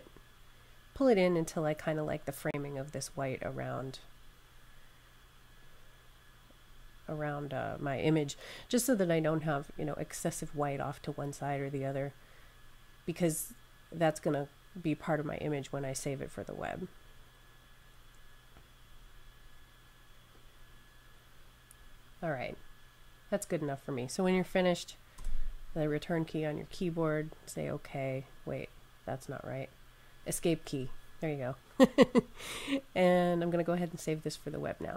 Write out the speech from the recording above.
pull it in until I kind of like the framing of this white around my image, just so that I don't have, you know, excessive white off to one side or the other, because that's going to be part of my image when I save it for the web. All right, that's good enough for me. So when you're finished, the return key on your keyboard, say okay, wait, that's not right. Escape key, there you go. And I'm going to go ahead and save this for the web now.